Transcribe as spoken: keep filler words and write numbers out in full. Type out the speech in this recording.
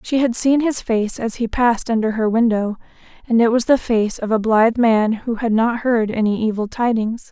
She had seen his face as he passed under her window, and it was the face of a blithe man who had not heard any evil tidings.